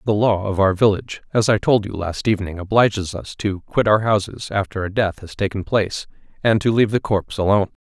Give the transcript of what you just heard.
The law of our village, as I told you last evening, obliges us to quit our houses after a death has taken place, and to leave the corpse alone.